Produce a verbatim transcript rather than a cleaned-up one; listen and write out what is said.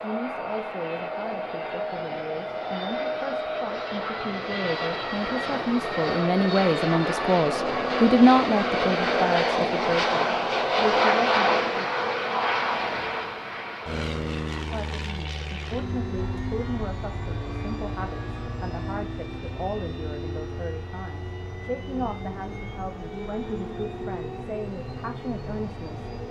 Eunice also was a hard creature for her years, and when her first fight and fatigue were over, made herself useful in many ways among the squaws, who did not let the greater crowd suffer greatly, which she wasn't. Unfortunately, the children were accustomed to simple habits and the hardships that all endured in those early times. Shaking off the hands that held him, he went to his good friend, saying with passionate earnestness,